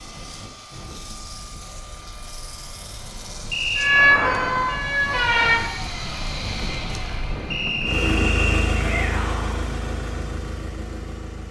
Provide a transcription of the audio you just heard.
(no speech)